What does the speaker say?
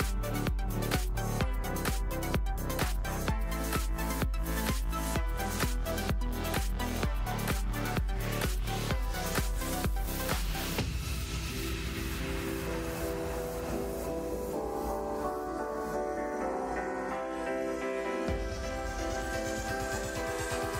(no speech)